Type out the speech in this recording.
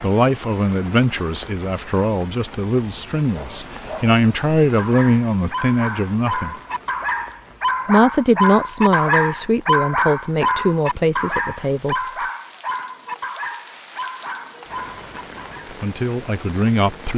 The life of an adventurous is, after all, just a little strenuous, and I am tired of living on the thin edge of nothing." Martha did not smile very sweetly when told to make 2 more places at the table. "Until I could ring up